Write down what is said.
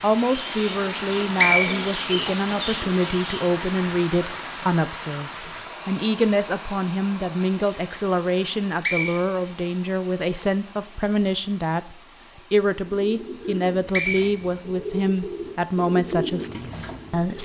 Almost feverishly now he was seeking an opportunity to open and read it unobserved, an eagerness upon him that mingled exhilaration at the lure of danger with a sense of premonition that, irritably, inevitably was with him at moments such as these.